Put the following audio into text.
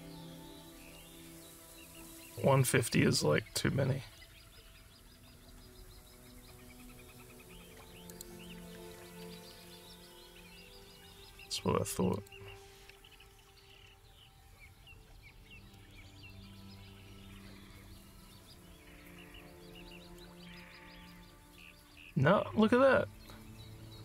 150 is like too many. That's what I thought. No, look at that.